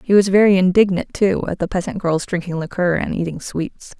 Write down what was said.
He was very indignant, too, at the peasant girls drinking liqueur and eating sweets.